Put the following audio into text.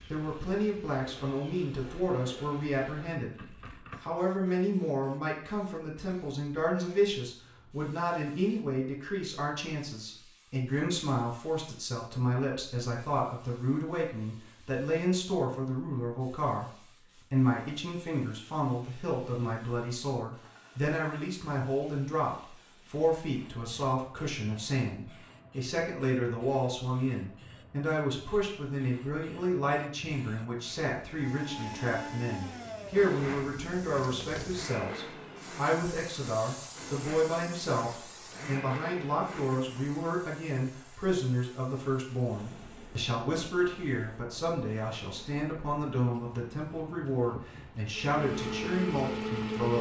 There were plenty of blacks from Omin to thwart us were we apprehended. However many more might come from the temples and gardens of Ischus would not in any way decrease our chances. A grim smile forced itself to my lips as I thought of the rude awakening that lay in store for the ruler of Ochar, and my itching fingers fondled the hilt of my bloody sword. Then I released my hold and dropped 4 feet to a soft cushion of sand. A second later the wall swung in, and I was pushed within a brilliantly lighted chamber in which sat 3 richly trapped men. Here we were returned to our respective cells, I with Exodar, the boy by himself, and behind locked doors we were again prisoners of the firstborn. I shall whisper it here, but some day I shall stand upon the dome of the Temple of Reward and shout it to cheering multitudes below.